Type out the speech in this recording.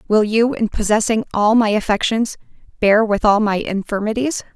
Will you, in possessing all my affections, bear with all my infirmities?